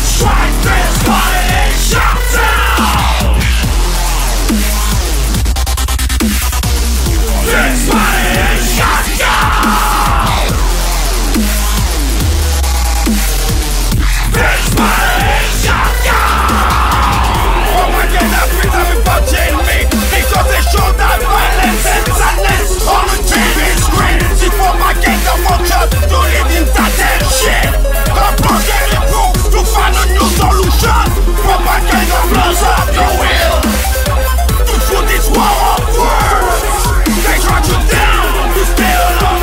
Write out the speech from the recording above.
Swag fist party in Shoptown. Fist party in Shoptown. Fist party in Shoptown. Oh my God, that beat have been touching me because they show that violence and sadness on the TV screen. Before my gang the vulture to live in that dead shit. I'm broken the proof to find a new solution. Propaganda blows up the wheel to put this war up first. They try to down to stay alone.